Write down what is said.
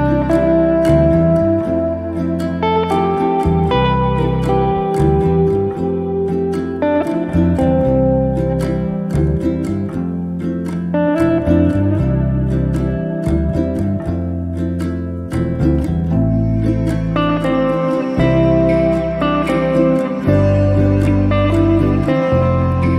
(no speech)